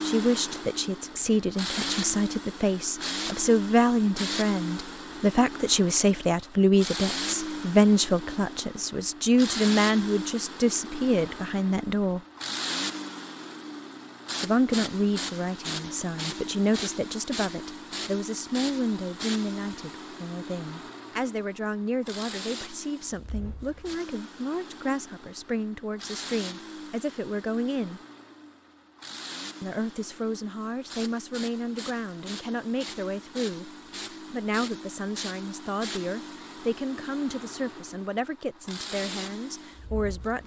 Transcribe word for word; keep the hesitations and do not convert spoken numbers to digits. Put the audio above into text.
She wished that she had succeeded in catching sight of the face of so valiant a friend. The fact that she was safely out of Louise Adet's vengeful clutches was due to the man who had just disappeared behind that door. Yvonne could not read the writing on the sign, but she noticed that just above it there was a small window dimly lighted from within. As they were drawing near the water, they perceived something looking like a large grasshopper springing towards the stream, as if it were going in. The earth is frozen hard, they must remain underground and cannot make their way through. But now that the sunshine has thawed the earth, they can come to the surface, and whatever gets into their hands or is brought